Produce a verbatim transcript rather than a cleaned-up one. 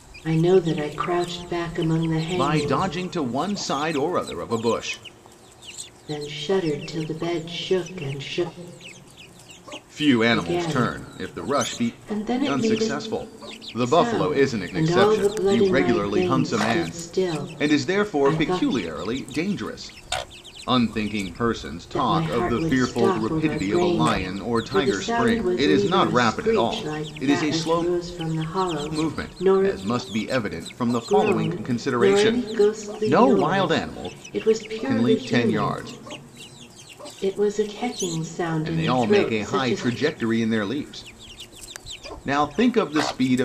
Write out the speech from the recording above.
I know that I crouched back among the hangings. By dodging to one side or other of a bush. Then shuddered till the bed shook and shook. Few animals again. Turn if the rush be unsuccessful. The buffalo isn't an exception. He regularly hunts a man still, and is therefore peculiarly dangerous. Unthinking persons talk of the fearful rapidity of a lion or tiger spring. It is not rapid at all. It is a slow movement, as must be evident from the following consideration. No wild animal can leap ten yards. It was a catching sound, and they all make a high trajectory in their leaps. Now think of the speed of